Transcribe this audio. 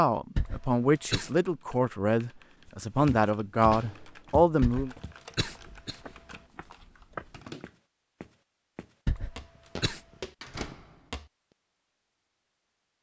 brow, upon which his little court read, as upon that of a god, all the movements